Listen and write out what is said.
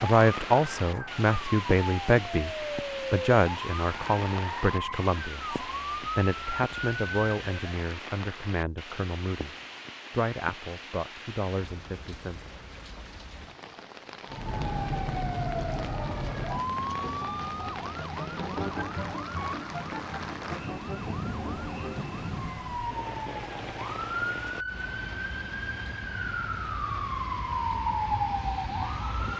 Arrived also Matthew Baillie Begbie, a judge in our colony of British Columbia, and a detachment of Royal Engineers under command of Colonel Moody. Dried apples brought $2.50.